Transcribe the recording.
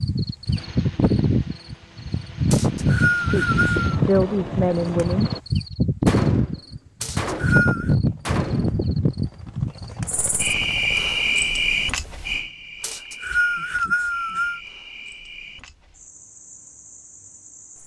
Still these men and women.